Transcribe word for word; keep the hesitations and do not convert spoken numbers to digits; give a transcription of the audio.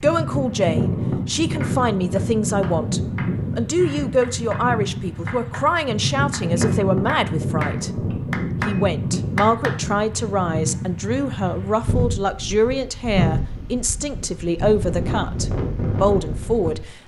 Go and call Jane. She can find me the things I want. And do you go to your Irish people who are crying and shouting as if they were mad with fright." He went. Margaret tried to rise and drew her ruffled, luxuriant hair instinctively over the cut. Bold and forward,